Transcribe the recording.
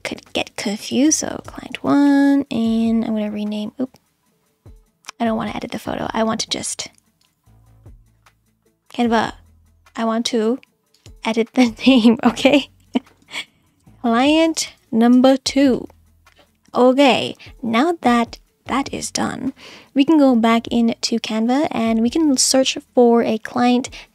could get confused. So client 1, and I'm going to rename. Oop. I don't want to edit the photo. I want to just Canva. I want to edit the name, okay? Client number 2. Okay, now that that is done, we can go back into Canva and we can search for a client